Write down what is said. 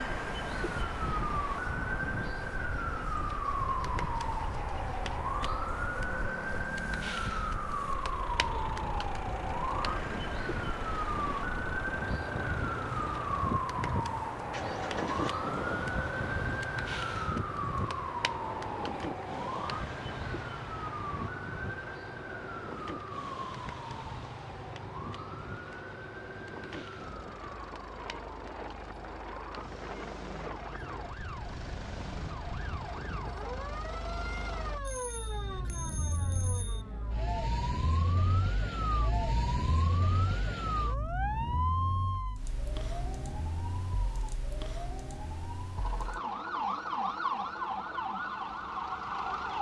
(no speech)